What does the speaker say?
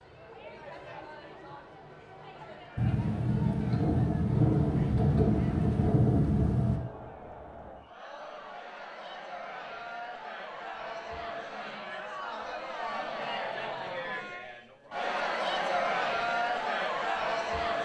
(no speech)